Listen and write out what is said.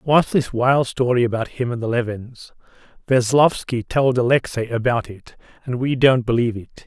What's this wild story about him and the Levins? Veslovsky told Alexei about it, and we don't believe it.